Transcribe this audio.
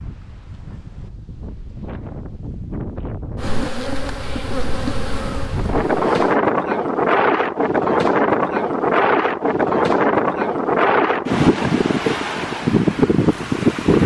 (no speech)